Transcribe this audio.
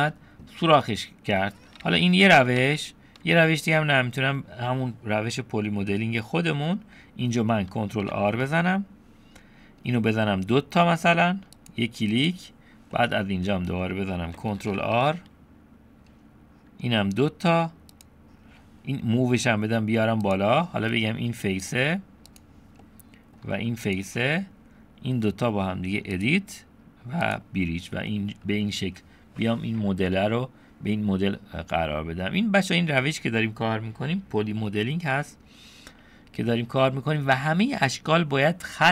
سوراخش کرد. حالا این یه روش دیگه هم نمیتونم همون روش پلی مدلینگ خودمون اینجا من کنترل آر بزنم، اینو بزنم 2 تا مثلا یک کلیک، بعد از اینجا هم دوباره بزنم کنترل آر، اینم 2 تا، این مووش هم بدم بیارم بالا. حالا بگم این فیسه و این فیسه، این 2 تا با هم دیگه ادیت و بریج و این به این شکل بیام این مدل رو به این مدل قرار بدم. این بچه این روش که داریم کار میکنیم پلی مدلینگ هست که داریم کار میکنیم و همه اشکال باید